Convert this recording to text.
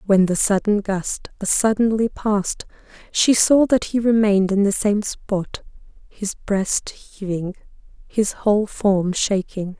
When the sudden gust suddenly passed, she saw that he remained in the same spot, his breast heaving, his whole form shaking.